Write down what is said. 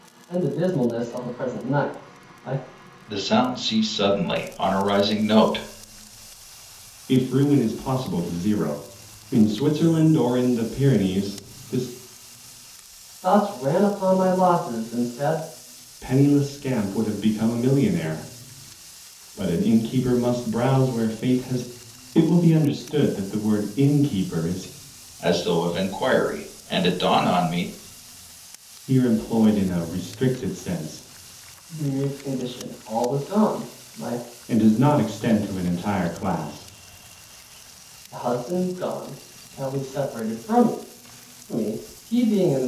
and the dismalness of the present night. The sound ceased suddenly on a rising note. If ruin is possible to zero, in Switzerland or in the Pyrenees, thoughts ran upon my losses and said, penniless scamp would have become a millionaire. But an innkeeper must browse where fate has... It will be understood that the word innkeeper is... As though of inquiry, and it dawned on me. Here employed in a restricted sense. His condition, all was gone. And does not extend to an entire class. The husband gone, totally separated from me. He being in